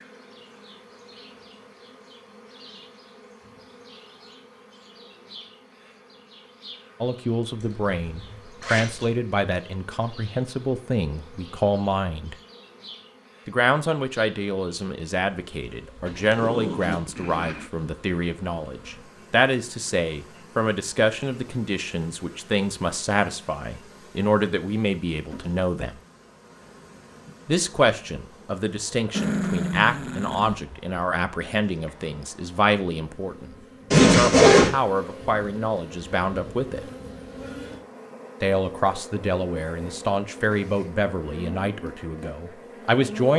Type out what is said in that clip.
Molecules of the brain, translated by that incomprehensible thing we call mind. The grounds on which idealism is advocated are generally grounds derived from the theory of knowledge. That is to say, from a discussion of the conditions which things must satisfy in order that we may be able to know them. This question of the distinction between act and object in our apprehending of things is vitally important, since our whole power of acquiring knowledge is bound up with it. Sail across the Delaware in the staunch ferryboat Beverly a night or two ago. I was joined